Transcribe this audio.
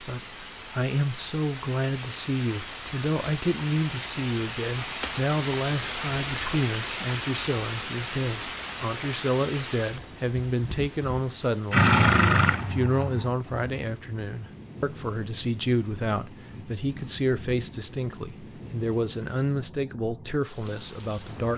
But I am so glad to see you, and though I didn't mean to see you again, now the last tie between us, Aunt Drusilla, is dead. Aunt Drusilla is dead, having been taken almost suddenly. The funeral is on Friday afternoon. It was dark for her to see Jude without, but he could see her face distinctly, and there was an unmistakable tearfulness about the dark